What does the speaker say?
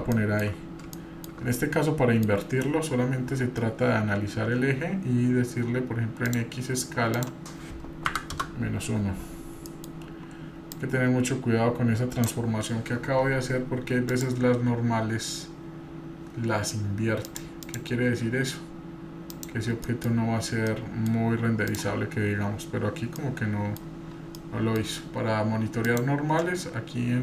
a poner ahí. En este caso, para invertirlo, solamente se trata de analizar el eje y decirle, por ejemplo, en X escala -1. Hay que tener mucho cuidado con esa transformación que acabo de hacer, porque hay veces las normales las invierte. ¿Qué quiere decir eso? Que ese objeto no va a ser muy renderizable, que digamos, pero aquí como que no lo hizo. Para monitorear normales, aquí en